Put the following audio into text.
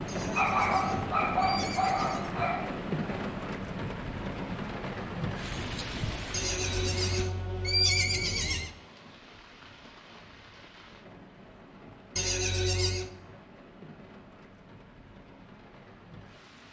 (no speech)